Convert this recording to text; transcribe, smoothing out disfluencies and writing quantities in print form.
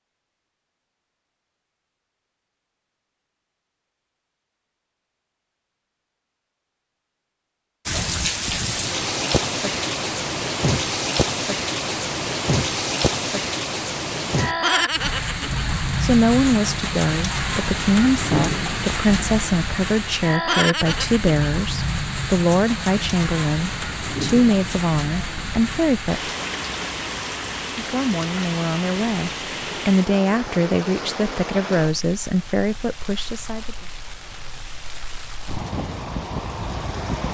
So no one was to go but the king himself, the princess in a covered chair carried by 2 bearers, the Lord High Chamberlain, 2 maids of honor, and Fairyfoot. Before morning they were on their way, and the day after they reached the thicket of roses, and Fairyfoot pushed aside the